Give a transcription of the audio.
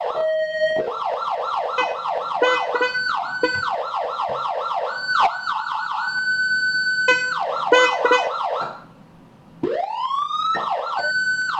(no speech)